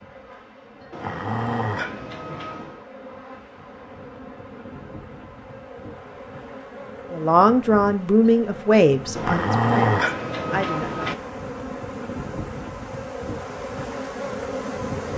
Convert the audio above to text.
The long-drawn booming of waves upon its branch, I do not know.